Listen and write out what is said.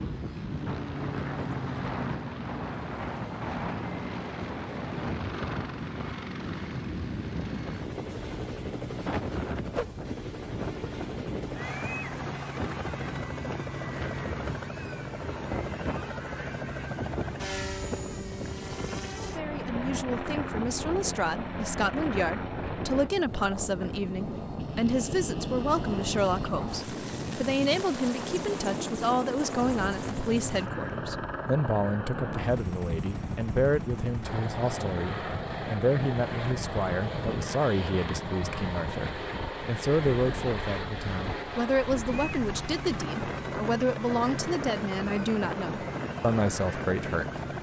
Very unusual thing for Mr. Lestrade, of Scotland Yard, to look in upon us of an evening, and his visits were welcome to Sherlock Holmes, for they enabled him to keep in touch with all that was going on at the police headquarters. Then Balin took up the head of the lady, and bare it with him to his hostelry, and there he met with his squire, that was sorry he had displeased King Arthur. And so they rode forth out of the town. Whether it was the weapon which did the deed, or whether it belonged to the dead man, I do not know. Done thyself great hurt.